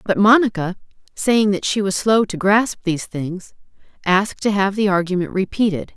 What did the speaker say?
But Monica, saying that she was slow to grasp these things, asked to have the argument repeated.